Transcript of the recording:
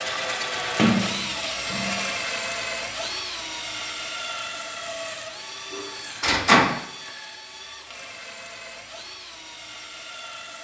(no speech)